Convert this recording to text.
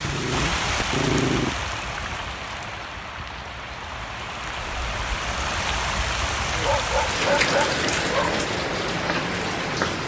(no speech)